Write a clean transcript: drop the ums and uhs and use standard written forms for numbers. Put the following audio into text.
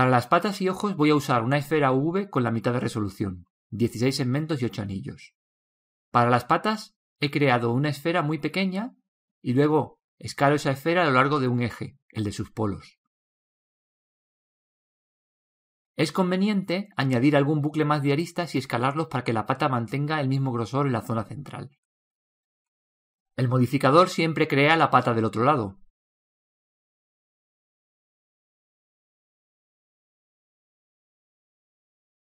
Para las patas y ojos voy a usar una esfera UV con la mitad de resolución, 16 segmentos y 8 anillos. Para las patas he creado una esfera muy pequeña y luego escalo esa esfera a lo largo de un eje, el de sus polos. Es conveniente añadir algún bucle más de aristas y escalarlos para que la pata mantenga el mismo grosor en la zona central. El modificador siempre crea la pata del otro lado.